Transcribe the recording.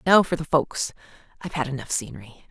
No, for the folks. I've had enough scenery.